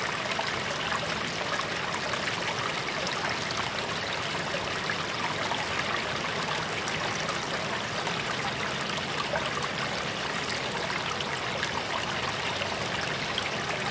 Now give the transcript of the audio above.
(no speech)